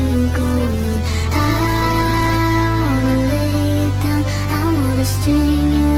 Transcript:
(no speech)